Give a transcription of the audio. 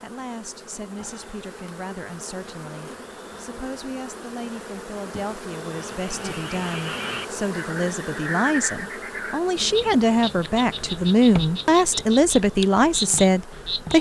"At last," said Mrs. Peterkin rather uncertainly, "suppose we ask the lady from Philadelphia what is best to be done." So did Elizabeth Eliza, only she had to have her back to the moon. At last Elizabeth Eliza said, "They